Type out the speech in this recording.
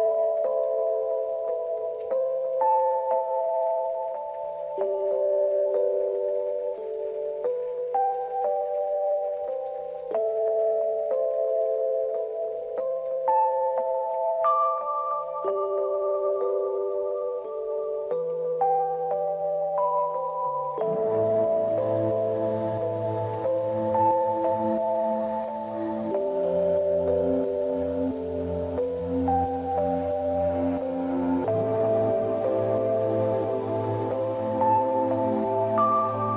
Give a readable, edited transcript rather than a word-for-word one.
(no speech)